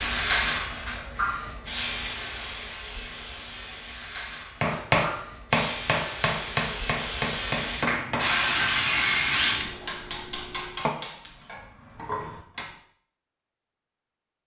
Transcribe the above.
(no speech)